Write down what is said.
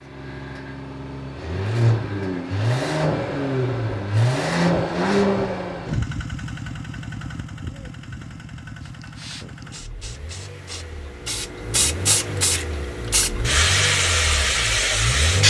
(no speech)